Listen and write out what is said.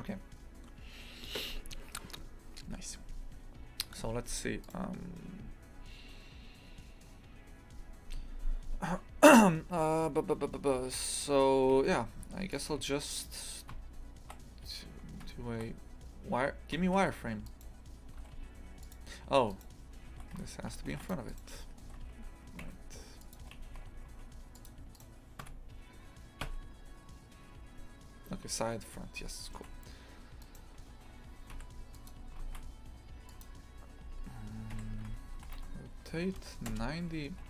Okay. Nice. So let's see. So yeah, I guess I'll just do a wire. Give me wireframe. Oh, this has to be in front of it. Right. Okay, side, front. Yes, cool. Rotate 90.